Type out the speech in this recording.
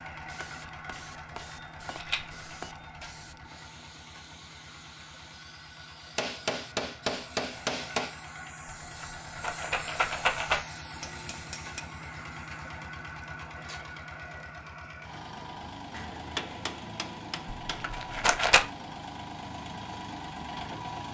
(no speech)